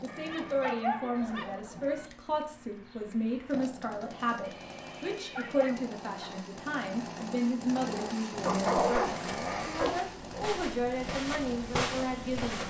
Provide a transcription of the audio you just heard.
The same authority informs me that his first cloth suit was made from a scarlet habit, which, according to the fashion of the times, had been his mother's usual wearing dress. He was overjoyed at the money his uncle had given him.